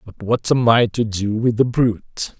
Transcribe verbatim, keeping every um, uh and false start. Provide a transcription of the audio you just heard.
But what am I to do with the brute?